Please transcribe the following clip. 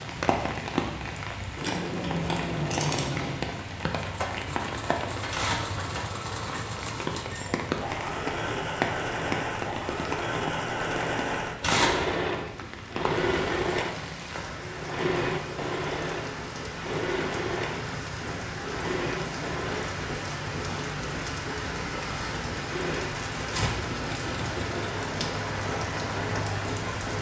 (no speech)